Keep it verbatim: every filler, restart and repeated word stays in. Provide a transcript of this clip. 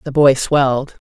The boy swelled.